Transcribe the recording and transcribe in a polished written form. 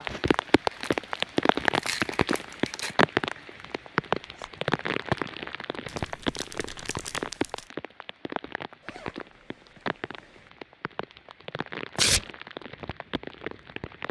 (no speech)